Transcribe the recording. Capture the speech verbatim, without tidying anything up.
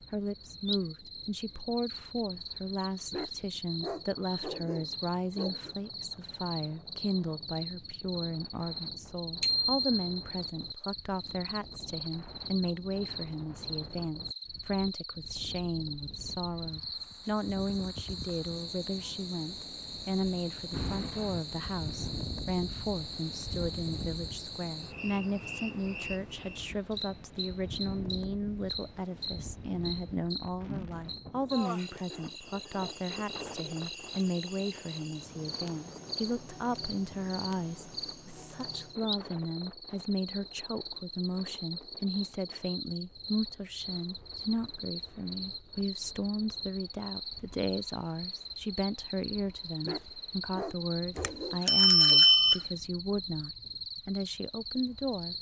Her lips moved, and she poured forth her last petitions that left her as rising flakes of fire kindled by her pure and ardent soul. All the men present plucked off their hats to him and made way for him as he advanced, frantic with shame, with sorrow, not knowing what she did or whither she went. Anna made for the front door of the house, ran forth and stood in the village square. The magnificent new church had shriveled up to the original mean little edifice Anna had known all her life. All the men present plucked off their hats to him and made way for him as he advanced. He looked up into her eyes with such love in them as made her choke with emotion, and he said faintly, "Mütterchen, do not grieve for me. We have stormed the redoubt. The day is ours." She bent her ear to them and caught the words, "I am not, because you would not." And as she opened the door,